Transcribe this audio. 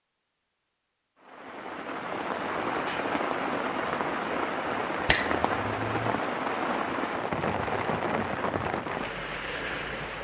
(no speech)